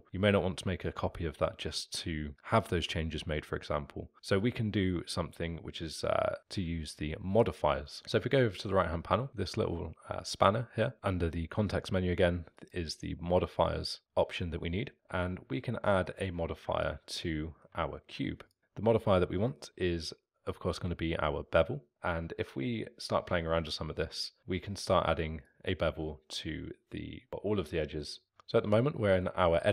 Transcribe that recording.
You may not want to make a copy of that just to have those changes made, for example. So we can do something which is to use the modifiers. So if we go over to the right-hand panel, this little spanner here, under the context menu again, is the modifiers option that we need. And we can add a modifier to our cube. The modifier that we want is, of course, going to be our bevel. And if we start playing around with some of this, we can start adding a bevel to all of the edges. So at the moment, we're in our